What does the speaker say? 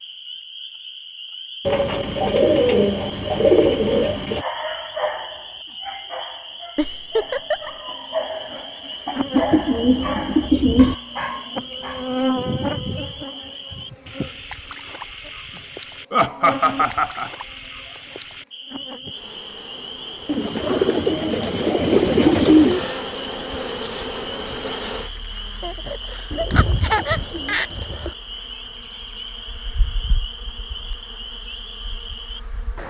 (no speech)